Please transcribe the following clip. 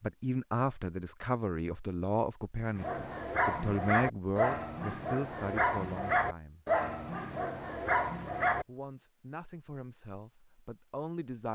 But even after the discovery of the law of Copernicus, the Ptolemaic world was still studied for a long time. Who wants nothing for himself, but only desires